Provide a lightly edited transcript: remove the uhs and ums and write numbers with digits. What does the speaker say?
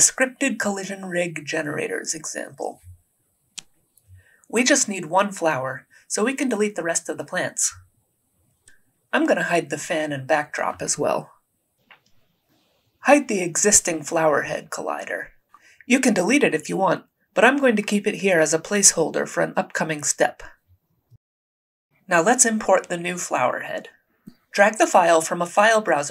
Scripted collision rig generators example. We just need one flower, so we can delete the rest of the plants. I'm going to hide the fan and backdrop as well. Hide the existing flower head collider. You can delete it if you want, but I'm going to keep it here as a placeholder for an upcoming step. Now let's import the new flower head. Drag the file from a file browser